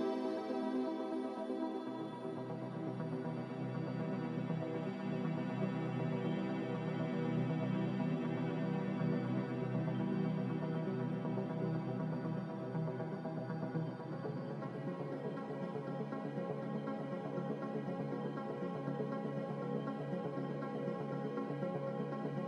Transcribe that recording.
(no speech)